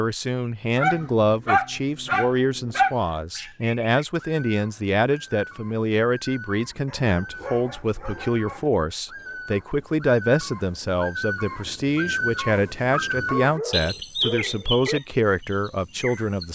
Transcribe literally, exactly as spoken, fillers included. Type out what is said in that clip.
were soon hand in glove with chiefs, warriors, and squaws, and as with Indians, the adage that familiarity breeds contempt holds with peculiar force. They quickly divested themselves of the prestige which had attached at the outset to their supposed character of children of the